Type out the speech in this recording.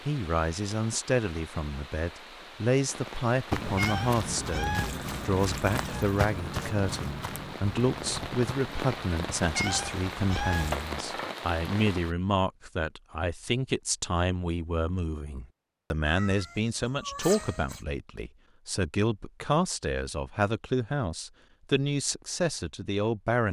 He rises unsteadily from the bed, lays the pipe upon the hearthstone, draws back the ragged curtain, and looks with repugnance at his 3 companions. "I merely remark that I think it's time we were moving." "The man there's been so much talk about lately, Sir Gilbert Carstairs of Hathercleugh House, the new successor to the old Baron